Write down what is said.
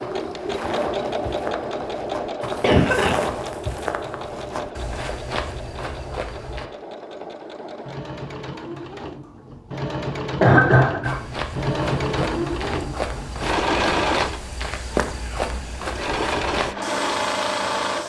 (no speech)